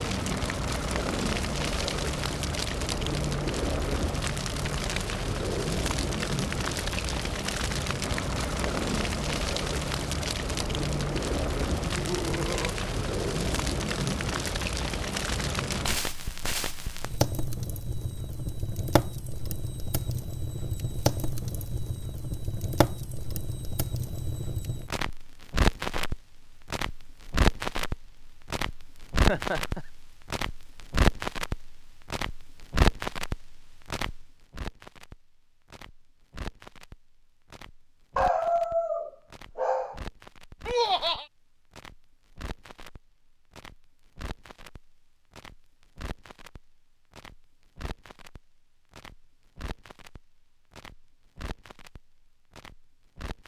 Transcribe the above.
(no speech)